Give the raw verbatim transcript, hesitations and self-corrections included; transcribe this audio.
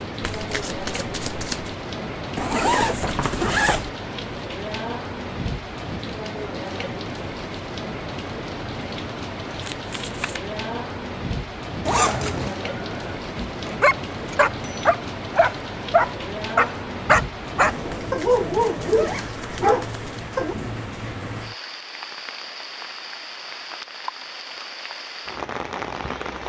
(no speech)